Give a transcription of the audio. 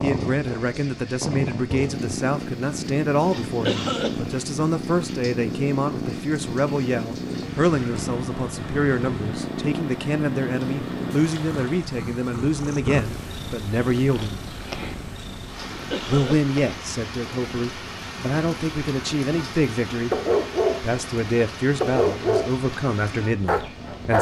He and Grant had reckoned that the decimated brigades of the South could not stand at all before him, but just as on the first day, they came on with a fierce rebel yell, hurling themselves upon superior numbers, taking the cannon of their enemy, losing them and retaking them and losing them again, but never yielding. "We'll win yet," said Dick hopefully, "but I don't think we can achieve any big victory." Passed to a day of fierce battle was overcome after midnight.